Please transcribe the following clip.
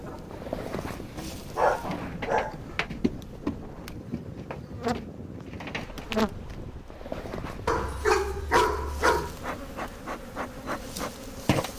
(no speech)